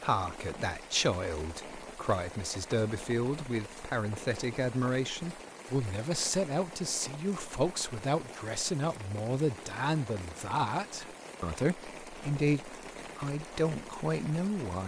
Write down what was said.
"Hark at that child," cried Mrs. Durbeyfield with parenthetic admiration. "We'll never set out to see you folks without dressing up more the Dan than that." "Mother, indeed, I don't quite know why."